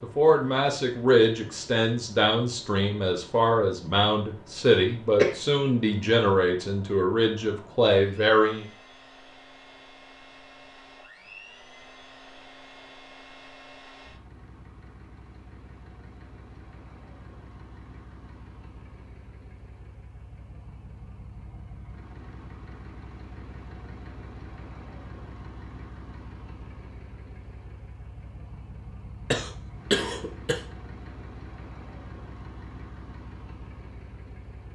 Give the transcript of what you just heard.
The Ford Massac Ridge extends downstream as far as Mound City, but soon degenerates into a ridge of clay varying